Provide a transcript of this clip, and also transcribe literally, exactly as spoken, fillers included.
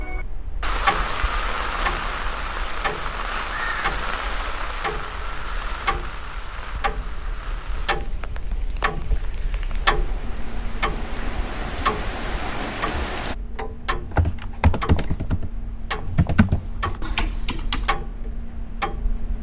(no speech)